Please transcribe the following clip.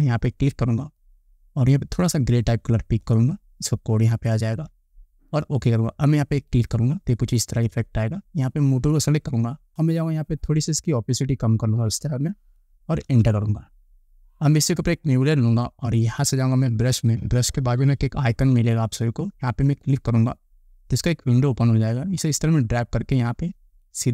यहाँ पे क्लिक करूँगा और यहाँ पे थोड़ा सा ग्रे टाइप कलर पिक करूँगा, इसका कोड यहाँ पे आ जाएगा और ओके करूँगा। अब मैं यहाँ पे क्लिक करूँगा तो कुछ इस तरह इफेक्ट आएगा। यहाँ पे मोटो को सेलेक्ट करूँगा, अब मैं जाऊँगा यहाँ पे थोड़ी सी इसकी ऑपेसिटी कम कर लूँगा इस तरह में और एंटर करूँगा। अब मैं इसके ऊपर एक न्यू लेयर लूँगा और यहाँ से जाऊँगा मैं ब्रश में। ब्रश के बाजू में एक आइकन मिलेगा आप सभी को, यहाँ पे मैं क्लिक करूँगा तो इसका एक विंडो ओपन हो जाएगा। इसे इस तरह में ड्रैग करके यहाँ पे